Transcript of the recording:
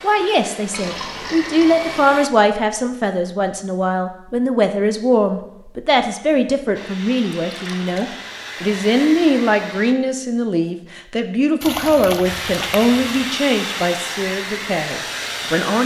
Why, yes, they said, we do let the farmer's wife have some feathers once in a while, when the weather is warm. But that is very different from really working, you know. It is indeed like greenness in the leaf, that beautiful color which can only be changed by Cyr the cat. When on